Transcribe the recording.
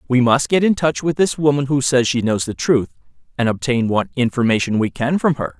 We must get in touch with this woman who says she knows the truth and obtain what information we can from her.